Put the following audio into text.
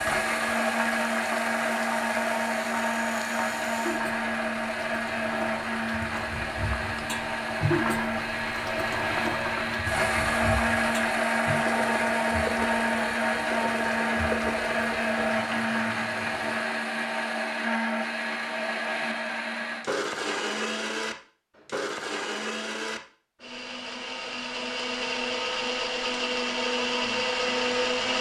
(no speech)